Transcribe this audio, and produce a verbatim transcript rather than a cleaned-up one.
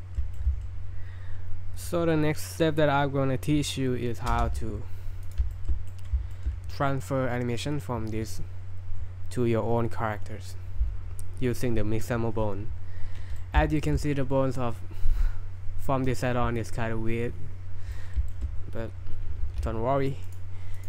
So the next step that I'm going to teach you is how to transfer animation from this to your own characters using the Mixamo bone. As you can see, the bones of from this add-on is kind of weird, but don't worry,